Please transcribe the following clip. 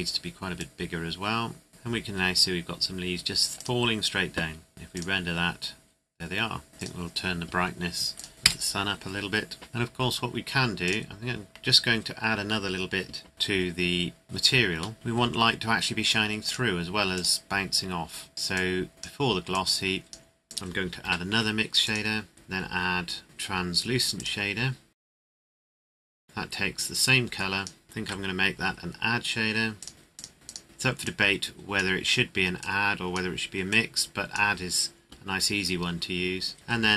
needs to be quite a bit bigger as well. And we can now see we've got some leaves just falling straight down. If we render that, there they are. I think we'll turn the brightness of the sun up a little bit. And of course what we can do, I think I'm just going to add another little bit to the material. We want light to actually be shining through as well as bouncing off. So before the glossy, I'm going to add another mix shader, then add translucent shader. That takes the same colour. I think I'm going to make that an add shader. It's up for debate whether it should be an add or whether it should be a mix, but add is a nice easy one to use. And then